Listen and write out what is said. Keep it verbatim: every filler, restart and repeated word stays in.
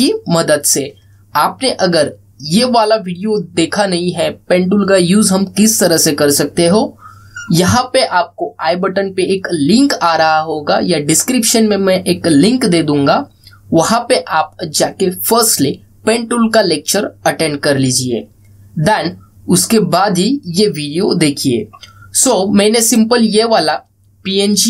की मदद से। आपने अगर ये वाला वीडियो देखा नहीं है, पेन टूल का यूज हम किस तरह से कर सकते हो, यहाँ पे आपको आई बटन पे एक लिंक आ रहा होगा या डिस्क्रिप्शन में मैं एक लिंक दे दूंगा, वहां पे आप जाके फर्स्टली पेन टूल का लेक्चर अटेंड कर लीजिए, देन उसके बाद ही ये वीडियो देखिए। सो so, मैंने सिंपल ये वाला पीएनजी